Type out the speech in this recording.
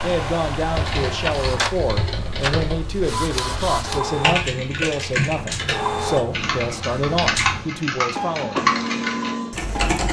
They had gone down to a shallower floor, and when they two had waded across, they said nothing, and the girl said nothing. So Bill started on, the two boys following.